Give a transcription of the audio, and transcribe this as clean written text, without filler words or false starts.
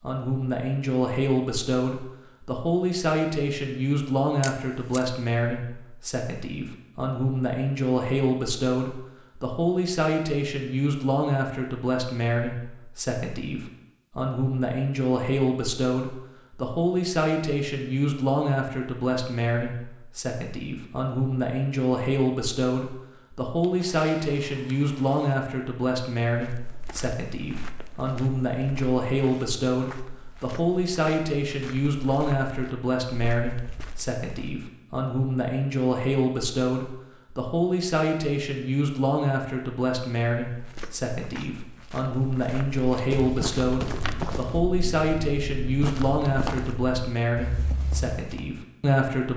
on whom the angel hail bestowed, the holy salutation used long after to blessed Mary, second Eve, on whom the angel hail bestowed, the holy salutation used long after to blessed Mary, second Eve, on whom the angel hail bestowed, the holy salutation used long after to blessed Mary, second Eve, on whom the angel hail bestowed, the holy salutation used long after to blessed Mary, second Eve, on whom the angel hail bestowed, the holy salutation used long after to blessed Mary, second Eve, on whom the angel hail bestowed, the holy salutation used long after to blessed Mary, second Eve, on whom the angel hail bestowed, the holy salutation used long after to blessed Mary, second Eve, after to